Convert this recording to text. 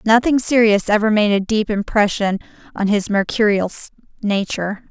Nothing serious ever made a deep impression on his mercurial nature.